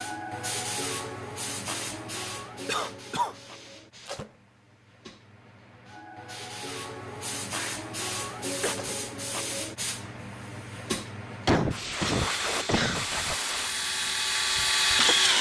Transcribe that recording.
(no speech)